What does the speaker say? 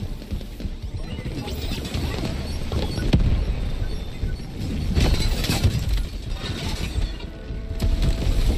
(no speech)